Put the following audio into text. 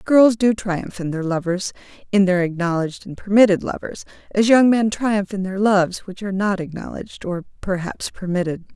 Girls do triumph in their lovers, in their acknowledged and permitted lovers, as young men triumph in their loves, which are not acknowledged or perhaps permitted.